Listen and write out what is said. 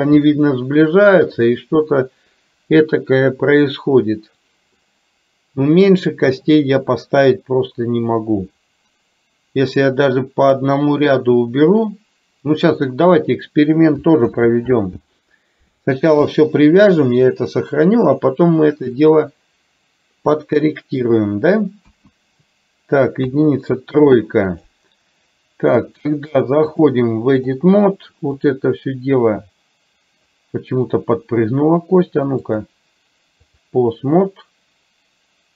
Они, видно, сближаются, и что-то этакое происходит. Но меньше костей я поставить просто не могу. Если я даже по одному ряду уберу, ну сейчас давайте эксперимент тоже проведем. Сначала все привяжем, я это сохраню, а потом мы это дело подкорректируем, да? Так, единица, тройка. Так, тогда заходим в Edit Mode. Вот это все дело почему-то подпрыгнула кость. А ну-ка. Post Mode.